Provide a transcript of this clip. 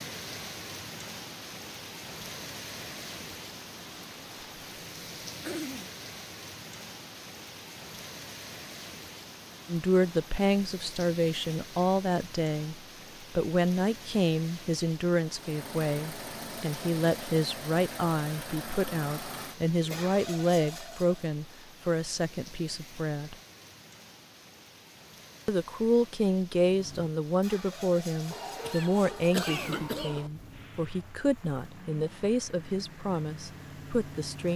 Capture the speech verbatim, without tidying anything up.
endured the pangs of starvation all that day, but when night came, his endurance gave way, and he let his right eye be put out, and his right leg broken for a second piece of bread. The cruel king gazed on the wonder before him, the more angry he became, for he could not, in the face of his promise, put the strange